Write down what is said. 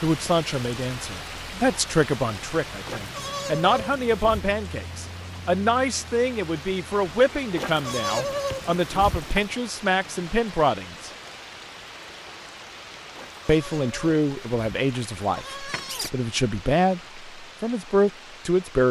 to which Sancho made answer, "That's trick upon trick, I think, and not honey upon pancakes. A nice thing it would be for a whipping to come now on the top of pinchers, smacks, and pin proddings. Faithful and true, it will have ages of life. But if it should be bad, from its birth to its burial,